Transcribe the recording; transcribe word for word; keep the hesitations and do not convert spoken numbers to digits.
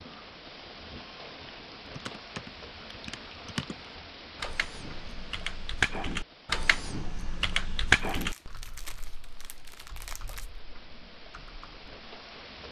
(no speech)